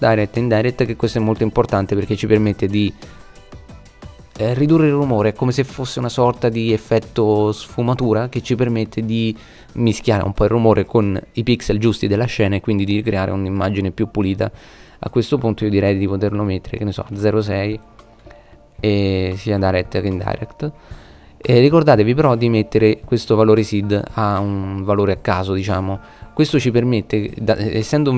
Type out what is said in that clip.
direct e indirect, che questo è molto importante perché ci permette di ridurre il rumore. È come se fosse una sorta di effetto sfumatura che ci permette di mischiare un po' il rumore con i pixel giusti della scena e quindi di creare un'immagine più pulita. A questo punto io direi di poterlo mettere, che ne so, 0,6 e sia direct che indirect. E ricordatevi però di mettere questo valore SID a un valore a caso, diciamo. Questo ci permette, essendo